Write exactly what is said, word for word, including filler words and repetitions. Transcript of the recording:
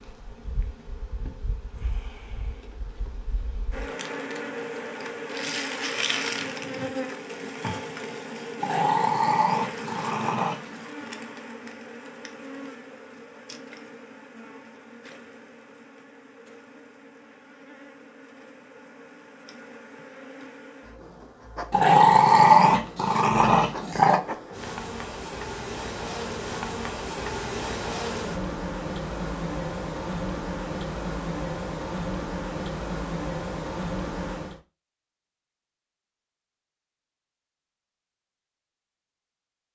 (no speech)